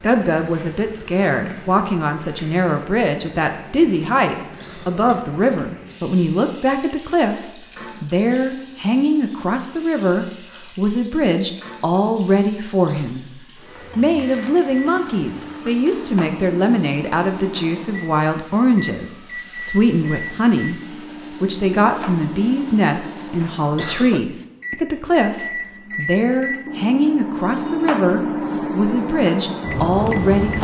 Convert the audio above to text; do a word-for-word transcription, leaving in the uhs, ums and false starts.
Gub-Gub was a bit scared, walking on such a narrow bridge at that dizzy height above the river. But when he looked back at the cliff, there, hanging across the river, was a bridge all ready for him, made of living monkeys. They used to make their lemonade out of the juice of wild oranges, sweetened with honey, which they got from the bees' nests in hollow trees. Look at the cliff. There, hanging across the river, was a bridge all ready